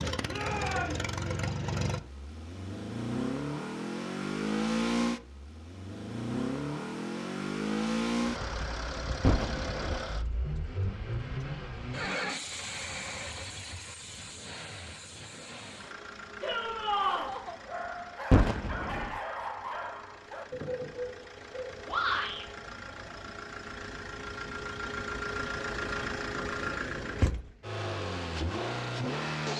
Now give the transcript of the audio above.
(no speech)